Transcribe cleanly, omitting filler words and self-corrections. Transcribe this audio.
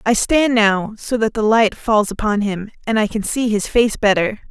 I stand now so that the light falls upon him, and I can see his face better.